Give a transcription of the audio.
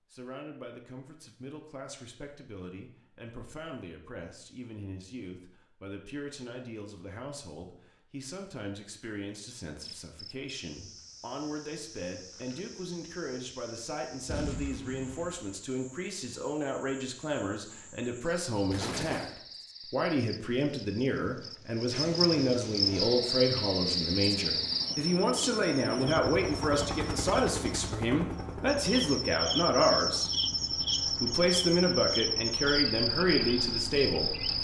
Surrounded by the comforts of middle-class respectability and profoundly oppressed, even in his youth, by the Puritan ideals of the household, he sometimes experienced a sense of suffocation. Onward they sped, and Duke was encouraged by the sight and sound of these reinforcements to increase his own outrageous clamors and to press home his attack. Whitey had preempted the nearer, and was hungrily nuzzling the old frayed hollows in the manger. If he wants to lay down without waiting for us to get the sawdust fixed for him, that's his lookout, not ours. We placed them in a bucket and carried them hurriedly to the stable.